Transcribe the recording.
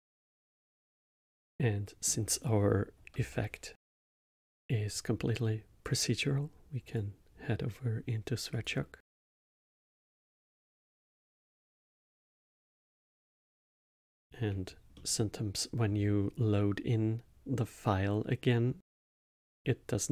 And since our effect is completely procedural, we can head over into Sweatshop. And sometimes when you load in the file again, it doesn't